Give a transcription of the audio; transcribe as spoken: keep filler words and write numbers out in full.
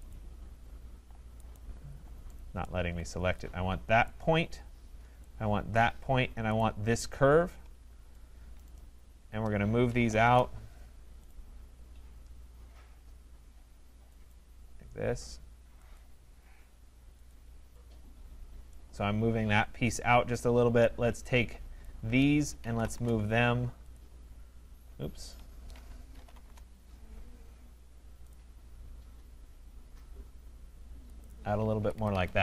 Not letting me select it. I want that point, I want that point, and I want this curve. And we're going to move these out like this. So I'm moving that piece out just a little bit. Let's take these and let's move them. Oops. Out a little bit more like that.